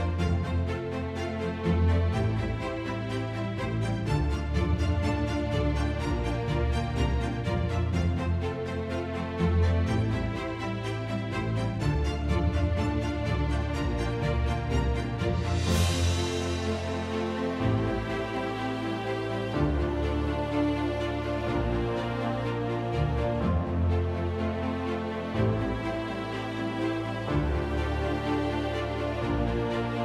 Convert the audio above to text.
(no speech)